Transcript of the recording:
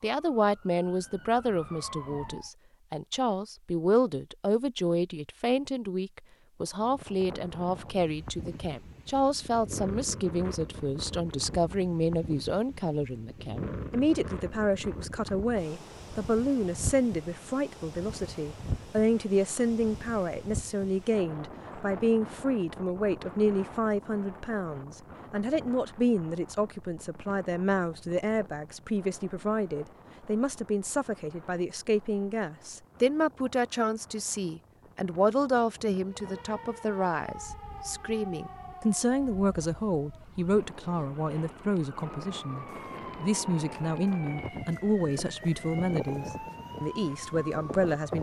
The other white man was the brother of Mr. Waters, and Charles, bewildered, overjoyed, yet faint and weak, was half led and half carried to the camp. Charles felt some misgivings at first on discovering men of his own colour in the camp. Immediately the parachute was cut away, the balloon ascended with frightful velocity, owing to the ascending power it necessarily gained by being freed from a weight of nearly 500 pounds, and had it not been that its occupants applied their mouths to the airbags previously provided, they must have been suffocated by the escaping gas. Then Maputa chanced to see, and waddled after him to the top of the rise, screaming. Concerning the work as a whole, he wrote to Clara while in the throes of composition. This music now in me, and always such beautiful melodies. In the east, where the umbrella has been